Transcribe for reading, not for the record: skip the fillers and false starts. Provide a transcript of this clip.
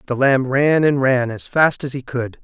The lamb ran and ran as fast as he could,